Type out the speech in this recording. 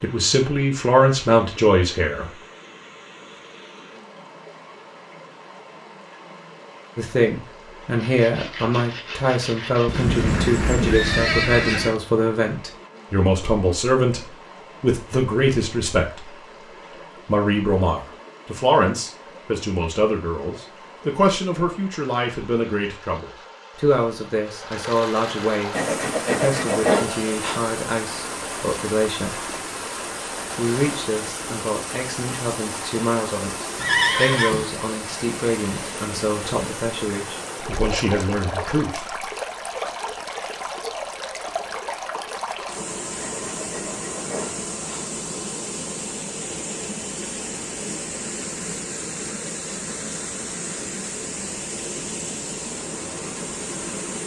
It was simply Florence Mountjoy's hair. The thing, and here are my tiresome fellow countrymen too prejudiced to have prepared themselves for the event. Your most humble servant, with the greatest respect, Marie Bromar. To Florence, as to most other girls, the question of her future life had been a great trouble. 2 hours of this, I saw a larger wave, the crest of which continued hard ice up the glacier. We reached this and got excellent travelling for 2 miles on it, then rose on a steep gradient and so topped the pressure ridge. But when she had learned the truth,